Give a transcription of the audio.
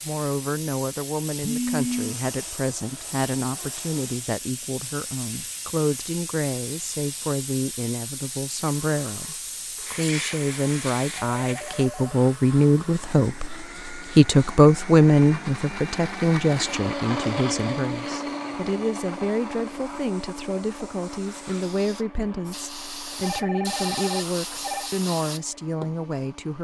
Moreover, no other woman in the country had at present had an opportunity that equaled her own. Clothed in gray, save for the inevitable sombrero, clean-shaven, bright-eyed, capable, renewed with hope, he took both women with a protecting gesture into his embrace. But it is a very dreadful thing to throw difficulties in the way of repentance and turning from evil works. Denora, stealing away to her